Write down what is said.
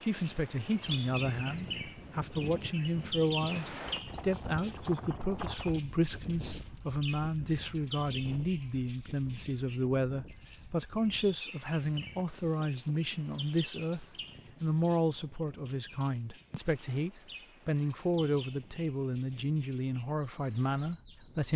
Chief Inspector Heat, on the other hand, after watching him for a while, stepped out with the purposeful briskness of a man disregarding indeed the inclemencies of the weather, but conscious of having an authorized mission on this earth and the moral support of his kind. Inspector Heat, bending forward over the table in a gingerly and horrified manner, let